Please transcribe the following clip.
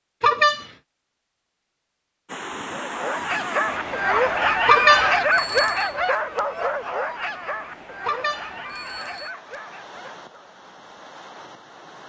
(no speech)